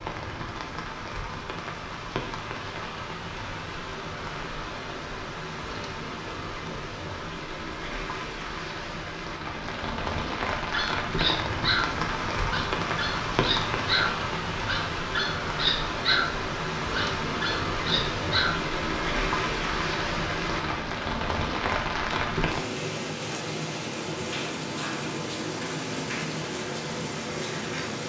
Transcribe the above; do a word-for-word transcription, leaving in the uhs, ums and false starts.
(no speech)